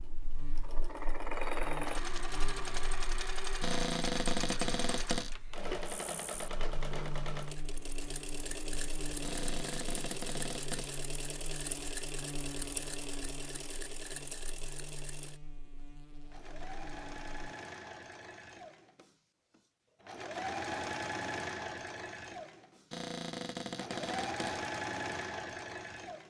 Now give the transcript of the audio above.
(no speech)